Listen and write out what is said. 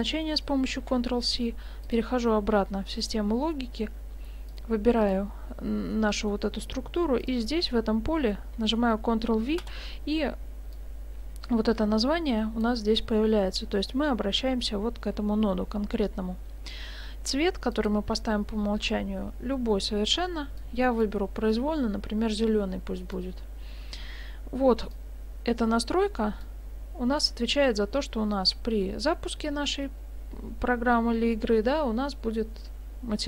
значение с помощью Ctrl-C, перехожу обратно в систему логики, выбираю нашу вот эту структуру и здесь в этом поле нажимаю Ctrl-V, и вот это название у нас здесь появляется. То есть мы обращаемся вот к этому ноду конкретному. Цвет, который мы поставим по умолчанию, любой совершенно. Я выберу произвольно, например, зеленый пусть будет. Вот эта настройка у нас отвечает за то, что у нас при запуске нашей программы или игры, да, у нас будет материал